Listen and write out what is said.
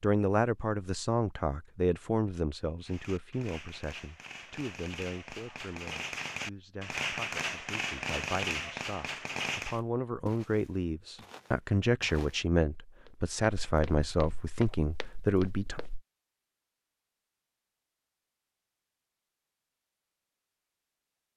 During the latter part of the song talk, they had formed themselves into a funeral procession, 2 of them bearing 4 primroses, whose death Pocket had hastened by biting her stalk upon one of her own great leaves. I not conjecture what she meant, but satisfied myself with thinking that it would be time.